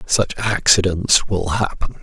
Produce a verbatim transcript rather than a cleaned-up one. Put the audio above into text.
such accidents will happen.